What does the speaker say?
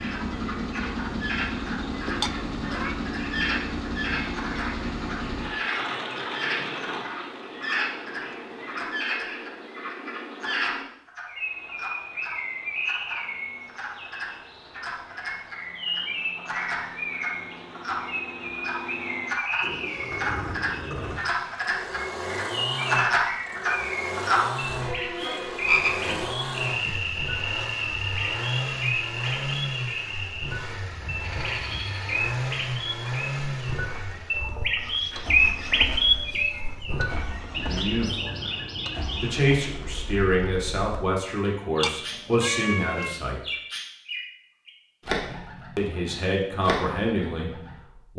The chaser, steering a southwesterly course, was soon out of sight. His head comprehendingly